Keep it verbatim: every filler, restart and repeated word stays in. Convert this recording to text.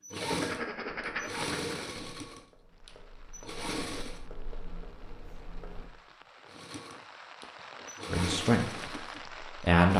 Bring strength. And